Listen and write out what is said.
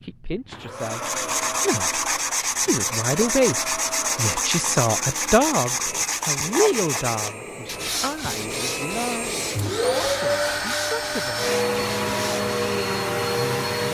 He pinched yourself. No, he was wide awake. Yet she saw a dog. A real dog. Whose eyes were large, awesome, and